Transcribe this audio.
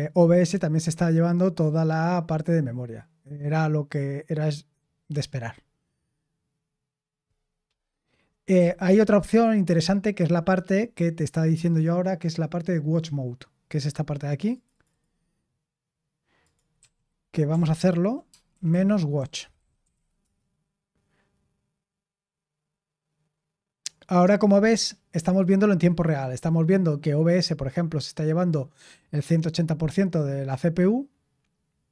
OBS también se está llevando toda la parte de memoria. Era lo que era de esperar. Hay otra opción interesante que es la parte que te estaba diciendo yo ahora, que es la parte de Watch Mode, que es esta parte de aquí, que vamos a hacerlo menos Watch. Ahora, como ves, estamos viéndolo en tiempo real. Estamos viendo que OBS, por ejemplo, se está llevando el 180% de la CPU